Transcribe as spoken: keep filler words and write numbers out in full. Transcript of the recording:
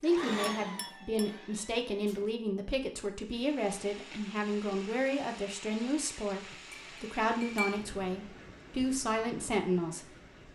thinking they had been mistaken in believing the pickets were to be arrested, and having grown weary of their strenuous sport, the crowd moved on its way, two silent sentinels,